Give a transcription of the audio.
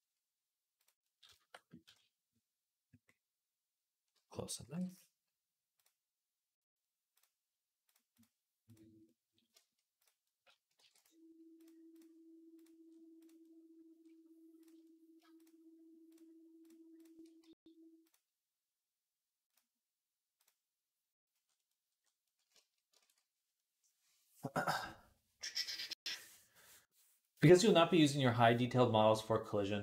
Close enough. Because you'll not be using your high detailed models for collision,